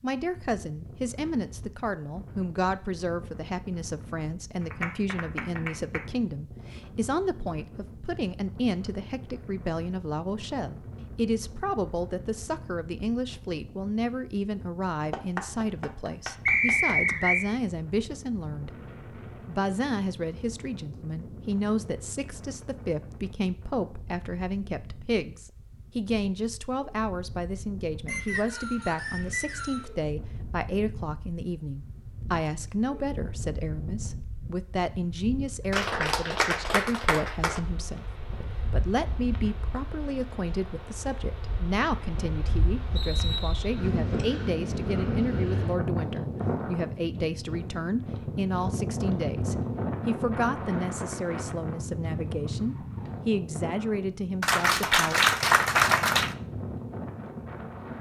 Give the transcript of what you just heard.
My dear cousin, His Eminence the Cardinal, whom God preserve for the happiness of France and the confusion of the enemies of the kingdom, is on the point of putting an end to the hectic rebellion of La Rochelle. It is probable that the succor of the English fleet will never even arrive in sight of the place. Besides, Bazin is ambitious and learned. Bazin has read history, gentlemen. He knows that Sixtus V became pope after having kept pigs. He gained just 12 hours by this engagement. He was to be back on the 16th day by 8 o'clock in the evening. I ask no better, said Aramis, with that ingenious air of confidence which every poet has in himself. But let me be properly acquainted with the subject. Now, continued he, addressing Planchet, you have 8 days to get an interview with Lord de Winter. You have 8 days to return, in all 16 days. He forgot the necessary slowness of navigation. He exaggerated to himself the power